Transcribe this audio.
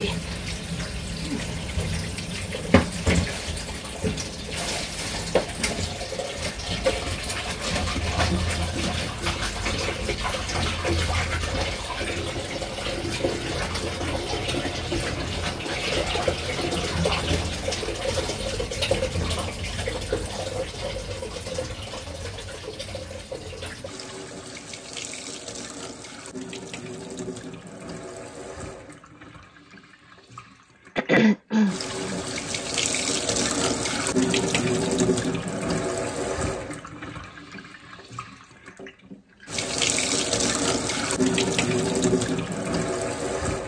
(no speech)